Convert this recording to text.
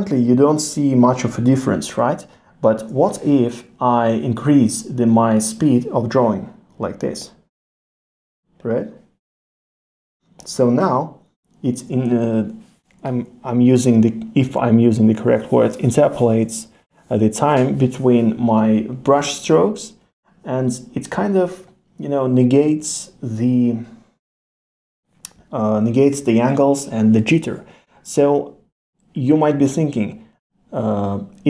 You don't see much of a difference, right? But what if I increase my speed of drawing like this, right? So now it's in I'm using the correct word, interpolates the time between my brush strokes, and it kind of, you know, negates the angles and the jitter. So you might be thinking,